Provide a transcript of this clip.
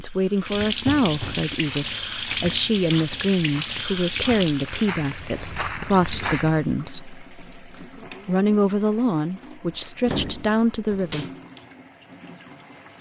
"It's waiting for us now," cried Edith, as she and Miss Green, who was carrying the tea basket, crossed the gardens, running over the lawn, which stretched down to the river.